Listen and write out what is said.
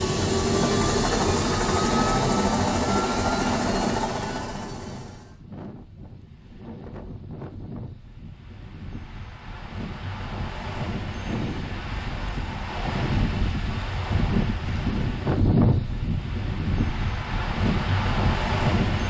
(no speech)